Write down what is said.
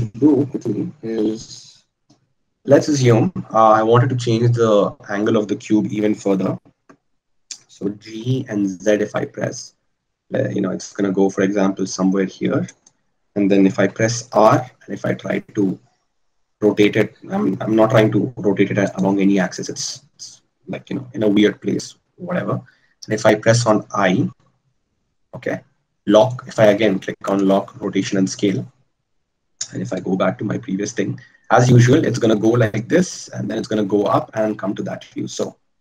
do quickly is, let's assume I wanted to change the angle of the cube even further. So G and Z, if I press, it's going to go, for example, somewhere here. And then if I press R, and if I try to rotate it, I'm not trying to rotate it along any axis. It's like, in a weird place, whatever. And if I press on I, okay, lock, if I again click on lock, rotation and scale, and if I go back to my previous thing, as usual, it's going to go like this, and then it's going to go up and come to that view. So